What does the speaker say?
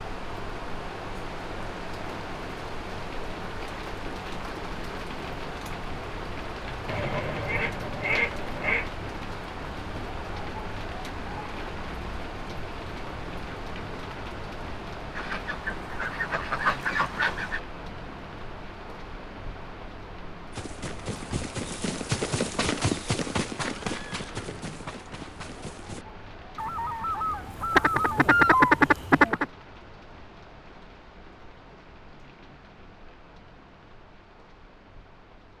(no speech)